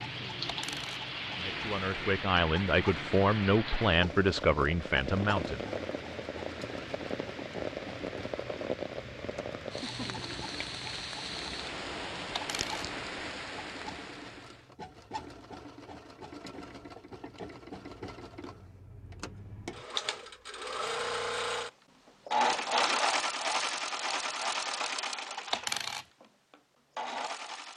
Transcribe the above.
On Earthquake Island, I could form no plan for discovering Phantom Mountain.